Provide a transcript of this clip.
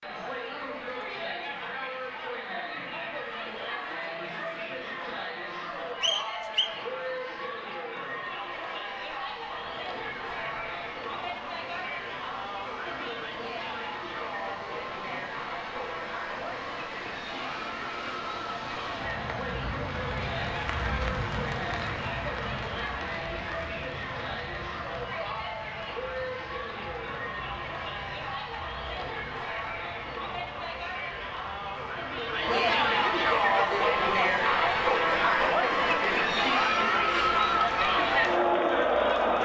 (no speech)